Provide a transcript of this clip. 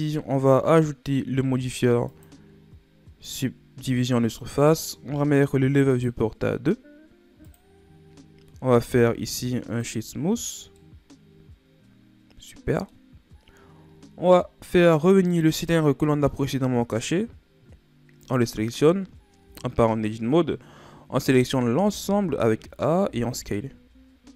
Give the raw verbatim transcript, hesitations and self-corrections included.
On va ajouter le modifier subdivision de surface. On va mettre le level viewport à deux. On va faire ici un sheet smooth. Super. On va faire revenir le cylindre que l'on a précédemment caché. On le sélectionne. On part en Edit Mode. On sélectionne l'ensemble avec A et en Scale.